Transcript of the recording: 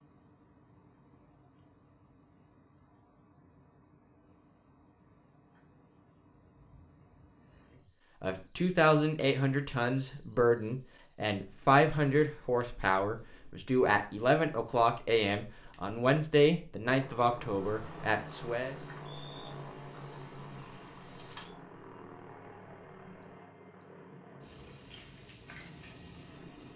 Of 2,800 tons burden and 500 horsepower was due at 11 o'clock a.m. on Wednesday, the 9th of October at Suez.